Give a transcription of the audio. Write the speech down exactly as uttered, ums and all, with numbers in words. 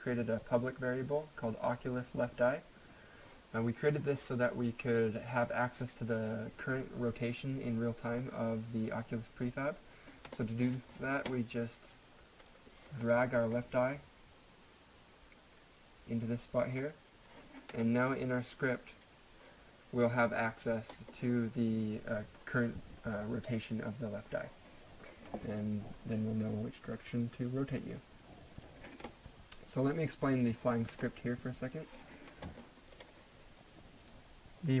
created a public variable called Oculus left eye. Uh, we created this so that we could have access to the current rotation in real time of the Oculus prefab. So to do that, we just drag our left eye into this spot here, and now in our script we'll have access to the uh, current uh, rotation of the left eye, and then we'll know which direction to rotate you. So let me explain the flying script here for a second. The